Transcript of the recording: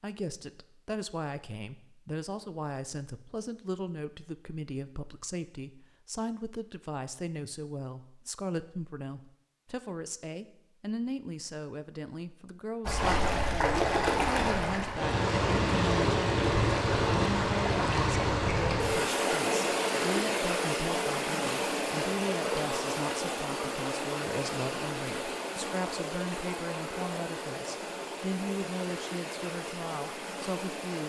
I guessed it. That is why I came. That is also why I sent a pleasant little note to the Committee of Public Safety, signed with the device they know so well, Scarlet Pimpernel. Chivalrous, eh? And innately so, evidently, for the girl was slapping her hand, as love and rape. Scraps of burned paper and a torn letterpress. Then he would know that she had stood her trial, suffered through,